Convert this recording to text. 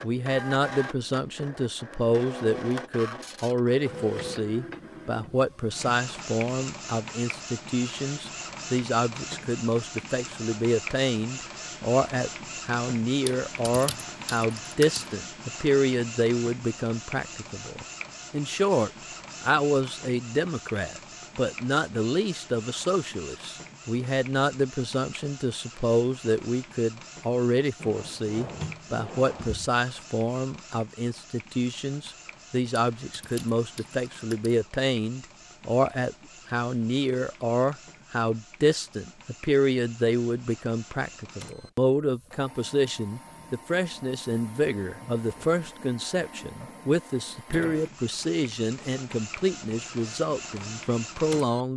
We had not the presumption to suppose that we could already foresee by what precise form of institutions these objects could most effectually be attained, or at how near or how distant a period they would become practicable. In short, I was a Democrat, but not the least of a socialist. We had not the presumption to suppose that we could already foresee by what precise form of institutions these objects could most effectually be attained, or at how near or how distant a period they would become practicable. Mode of composition, the freshness and vigor of the first conception, with the superior precision and completeness resulting from prolonged